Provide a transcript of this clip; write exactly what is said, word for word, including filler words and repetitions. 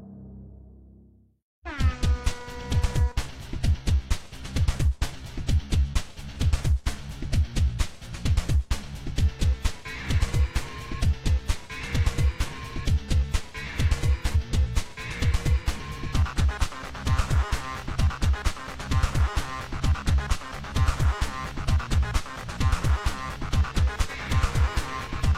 (no speech)